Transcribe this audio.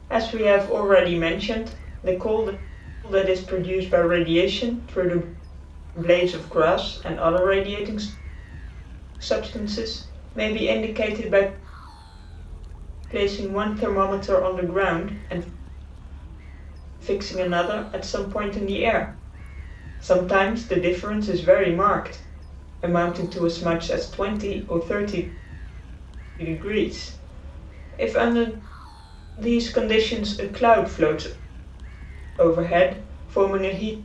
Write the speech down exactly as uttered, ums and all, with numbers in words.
As we have already mentioned, the coal that is produced by radiation through the blades of grass and other radiating substances may be indicated by placing one thermometer on the ground and fixing another at some point in the air. Sometimes the difference is very marked, amounting to as much as twenty or thirty degrees. If under these conditions a cloud floats overhead, forming a heat